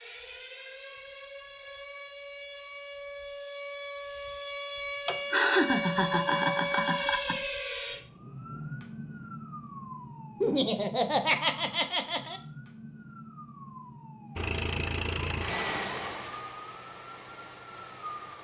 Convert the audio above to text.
(no speech)